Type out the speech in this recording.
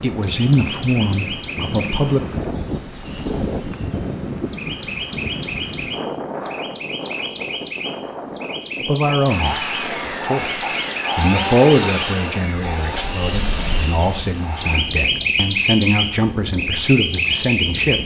It was in the form of a public of our own. When the forward rotor generator exploded and all signals went dead, and sending out jumpers in pursuit of the descending ship,